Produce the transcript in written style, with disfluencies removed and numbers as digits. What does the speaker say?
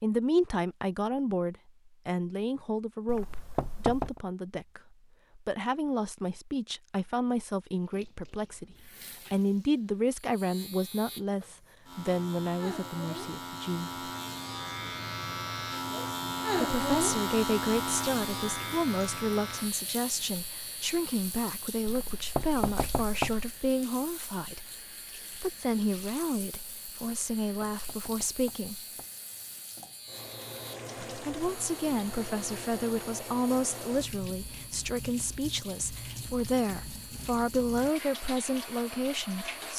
In the meantime, I got on board, and laying hold of a rope, jumped upon the deck. But having lost my speech, I found myself in great perplexity, and indeed the risk I ran was not less than when I was at the mercy of the genie. The professor gave a great start at this almost reluctant suggestion, shrinking back with a look which fell not far short of being horrified. But then he rallied, forcing a laugh before speaking. And once again, Professor Featherwit was almost literally stricken speechless, for there, far below their present location,